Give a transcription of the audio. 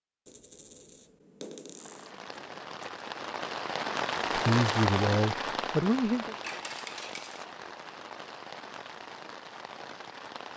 Please do today. But when you think